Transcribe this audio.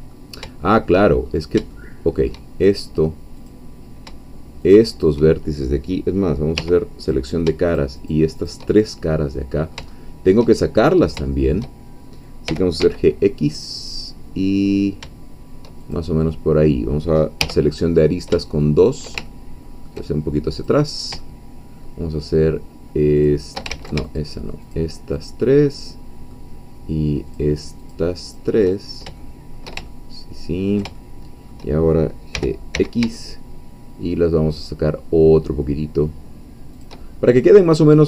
Ah, claro, es que, ok, estos vértices de aquí, es más, vamos a hacer selección de caras, y estas 3 caras de acá, tengo que sacarlas también, así que vamos a hacer GX, y más o menos por ahí, vamos a selección de aristas con 2, hacer un poquito hacia atrás, vamos a hacer, no, esa no, estas 3, y estas 3, sí, y ahora GX, y las vamos a sacar otro poquitito para que queden más o menos